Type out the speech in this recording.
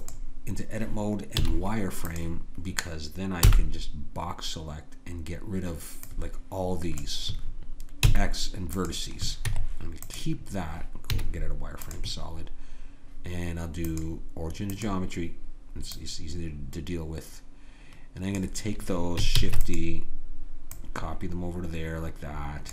into edit mode and wireframe, because then I can just box select and get rid of like all these X and vertices. I'm going to keep that, get out of wireframe solid, and I'll do origin to geometry. It's easy to deal with. And I'm going to take those, Shift D, copy them over to there like that.